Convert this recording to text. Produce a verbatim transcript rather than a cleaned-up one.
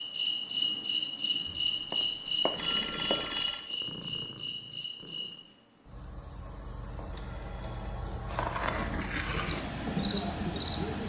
(no speech)